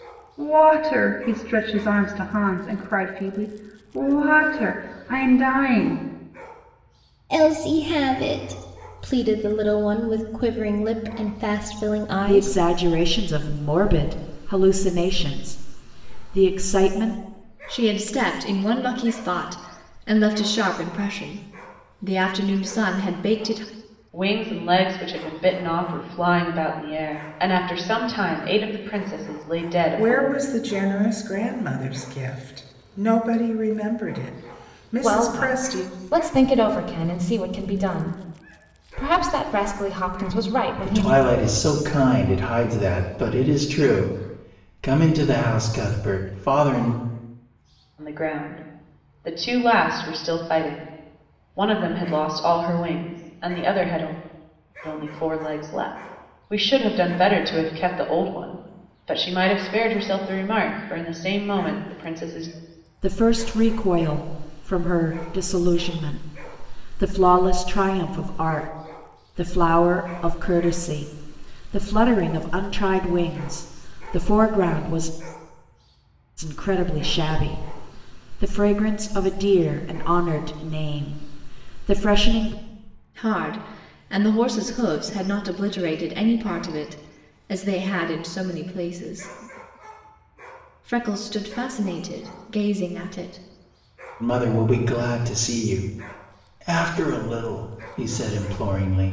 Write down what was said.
"Water!" He stretched his arms to Hans and cried feebly, "Water! I am dying!" "Elsie, have it!" pleaded the little one with quivering lip and fast-filling eyes. The exaggerations of morbid hallucinations, the excitement. She had stepped in one lucky spot and left a sharp impression. The afternoon sun had baked it. Wings and legs which had been bitten off were flying about in the air, and after some time 8 of the princesses lay dead. Where was the generous grandmother's gift? Nobody remembered it. Mrs. Presty. Let's think it over, Ken, and see what can be done. Perhaps that rascally Hopkins was right when he... Twilight is so kind it hides that, but it is true. Come into the house, Cuthbert. Father and... On the ground. The 2 last were still fighting. One of them had lost all her wings, and the other had only 4 legs left. We should have done better to have kept the old one, but she might have spared herself the remark, for in the same moment the princess's... The first recoil from her disillusionment, the flawless triumph of art, the flower of courtesy, the fluttering of untried wings. The foreground was incredibly shabby. The fragrance of a dear and honored name, the freshening hard, and the horse's hoofs had not obliterated any part of it, as they had in so many places. Freckles stood fascinated, gazing at it. Mother will be glad to see you. After a little, he said imploringly.